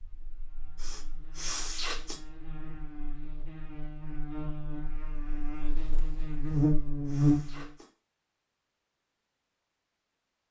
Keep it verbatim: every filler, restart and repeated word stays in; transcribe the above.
(no speech)